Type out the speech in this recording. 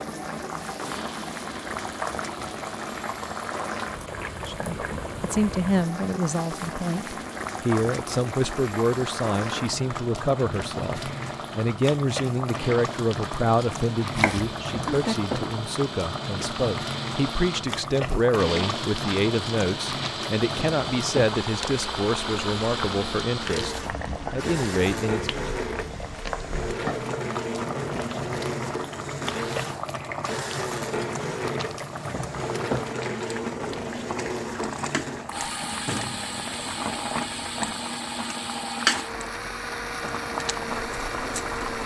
It seemed to him that it was all to the point. Here, at some whispered word or sign, she seemed to recover herself, and again resuming the character of a proud, offended beauty, she curtsied to Umsuka and spoke. He preached extemporarily, with the aid of notes, and it cannot be said that his discourse was remarkable for interest, at any rate in its...